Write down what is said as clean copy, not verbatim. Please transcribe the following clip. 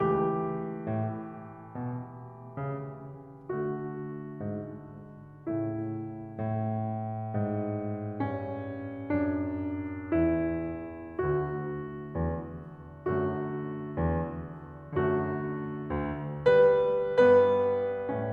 (no speech)